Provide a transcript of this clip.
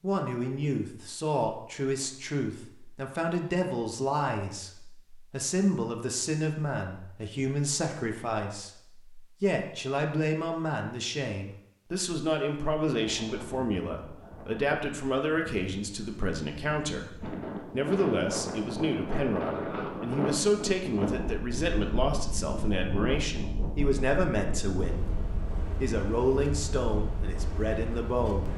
One who in youth sought truest truth and found a devil's lies, a symbol of the sin of man, a human sacrifice. Yet shall I blame on man the shame? This was not improvisation but formula, adapted from other occasions to the present encounter. Nevertheless, it was new to Penrod, and he was so taken with it that resentment lost itself in admiration. He was never meant to win. He's a rolling stone, and it's bred in the bone.